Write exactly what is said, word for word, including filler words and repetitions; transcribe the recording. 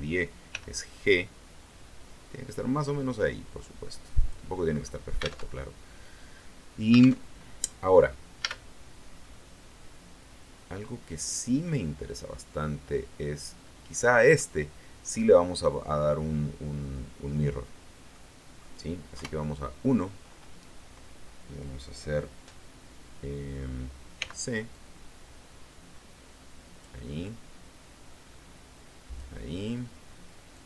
Y es G. Tiene que estar más o menos ahí, por supuesto. Tampoco tiene que estar perfecto, claro. Y ahora, algo que sí me interesa bastante es, quizá a este sí le vamos a, a dar un, un, un mirror. ¿Sí? Así que vamos a uno. Y vamos a hacer eh, C. Ahí. Ahí.